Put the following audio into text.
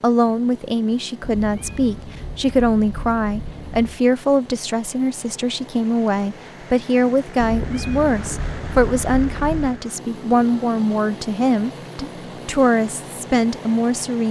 Alone with Amy, she could not speak. She could only cry, and fearful of distressing her sister, she came away. But here with Guy it was worse, for it was unkind not to speak one warm word to him. Tourists spent a more serene